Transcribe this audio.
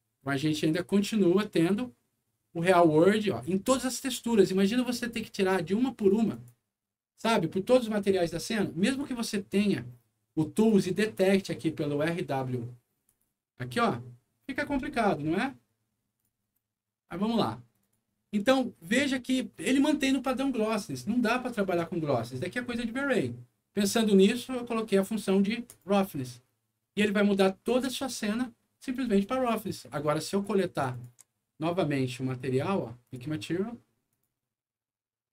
Então, a gente ainda continua tendo o Real World, ó, em todas as texturas. Imagina você ter que tirar de uma por uma, sabe? Por todos os materiais da cena. Mesmo que você tenha o Tools e detecte aqui pelo RW. Aqui, ó. Fica complicado, não é? Mas vamos lá. Então, veja que ele mantém no padrão Glossiness. Não dá para trabalhar com Glossiness. Daqui é coisa de V-Ray. Pensando nisso, eu coloquei a função de Roughness. E ele vai mudar toda a sua cena simplesmente para Roughness. Agora, se eu coletar novamente o material, ó, Pick Material,